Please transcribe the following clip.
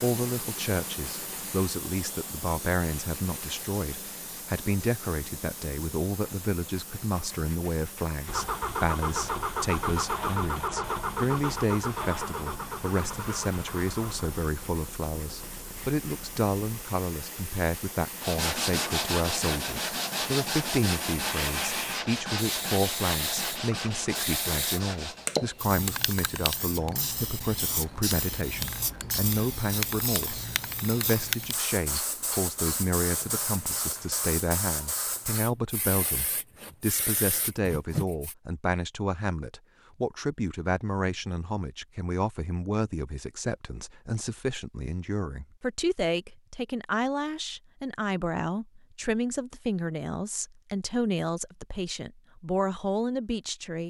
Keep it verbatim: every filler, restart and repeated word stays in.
All the little churches, those at least that the barbarians had not destroyed, had been decorated that day with all that the villagers could muster in the way of flags, banners, tapers, and wreaths. During these days of festival, the rest of the cemetery is also very full of flowers, but it looks dull and colourless compared with that corner sacred to our soldiers. There are fifteen of these graves, each with its four flags, making sixty flags in all. This crime was committed after long, hypocritical premeditation, and no pang of remorse, no vestige of shame, caused those myriads of accomplices to stay their hand. King Albert of Belgium, dispossessed today of his all and banished to a hamlet, what tribute of admiration and homage can we offer him worthy of his acceptance and sufficiently enduring? For toothache, take an eyelash, an eyebrow, trimmings of the fingernails, and toenails of the patient. Bore a hole in a beech tree